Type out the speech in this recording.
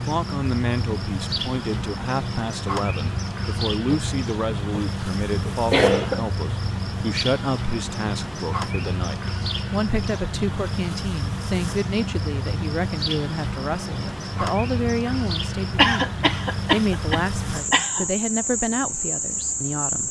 The clock on the mantelpiece pointed to 11:30 before Lucy the Resolute permitted Fauvelet helpless, who shut up his task book for the night. One picked up a 2-quart canteen, saying good-naturedly that he reckoned he would have to rustle it, but all the very young ones stayed behind. They made the last party, for they had never been out with the others in the autumn.